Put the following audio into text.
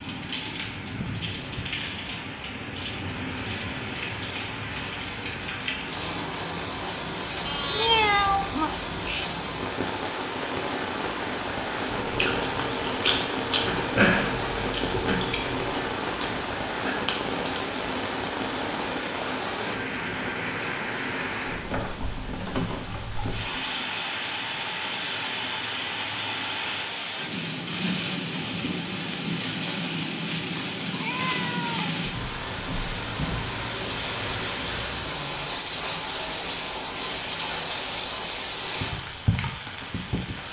(no speech)